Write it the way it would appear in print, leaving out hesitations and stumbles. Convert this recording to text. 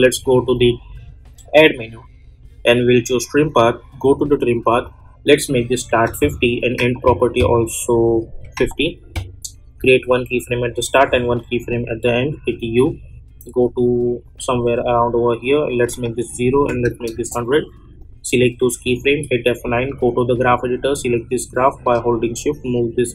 let's go to the add menu and we'll choose trim path. Go to the trim path. Let's make the start 50 and end property also 50. Create one keyframe at the start and one keyframe at the end. Hit U. Go to somewhere around over here. Let's make this 0 and let's make this 100. Select those keyframes. Hit F9. Go to the graph editor. Select this graph by holding shift. Move this